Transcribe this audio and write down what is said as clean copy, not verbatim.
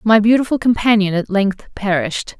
My beautiful companion at length perished.